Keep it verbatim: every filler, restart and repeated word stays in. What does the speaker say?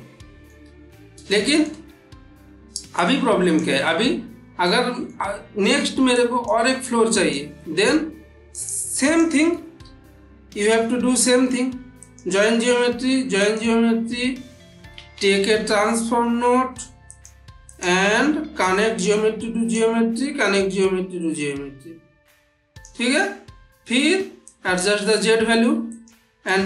लेकिन अभी प्रॉब्लम क्या है, अभी अगर नेक्स्ट मेरे को और एक फ्लोर चाहिए, then same thing you have to do same thing, join geometry, join geometry, take a transform note and connect geometry to geometry, connect geometry to geometry, ठीक है। फिर एडजस्ट द जेड वैल्यू